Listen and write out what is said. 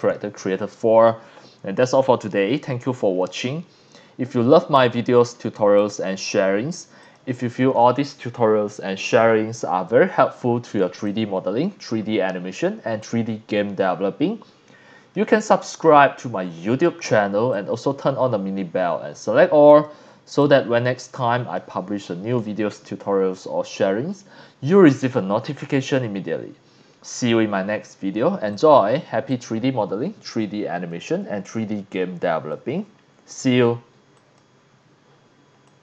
character creator for. And that's all for today. Thank you for watching. If you love my videos, tutorials, and sharings, if you feel all these tutorials and sharings are very helpful to your 3D modeling, 3D animation, and 3D game developing, you can subscribe to my YouTube channel and also turn on the mini bell and select all, so that when next time I publish a new videos, tutorials, or sharings, you receive a notification immediately. See you in my next video. Enjoy! Happy 3D modeling, 3D animation, and 3D game developing. See you!